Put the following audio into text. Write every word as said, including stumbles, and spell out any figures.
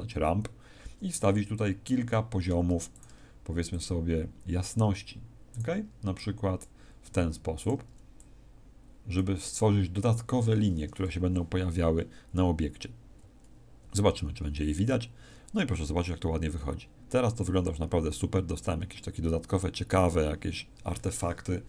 ramp i wstawić tutaj kilka poziomów, powiedzmy sobie, jasności. Ok? Na przykład w ten sposób, żeby stworzyć dodatkowe linie, które się będą pojawiały na obiekcie. Zobaczymy, czy będzie je widać. No i proszę zobaczyć, jak to ładnie wychodzi. Teraz to wygląda już naprawdę super. Dostałem jakieś takie dodatkowe, ciekawe, jakieś artefakty